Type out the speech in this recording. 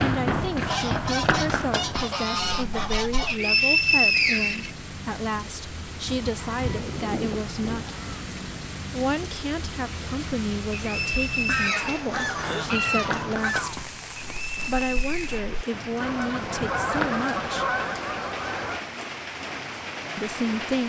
And I think she proved herself possessed of the very level head when, at last, she decided that it was not. "One can't have company without taking some trouble," she said at last. "But I wonder if one need take so much." "The same thing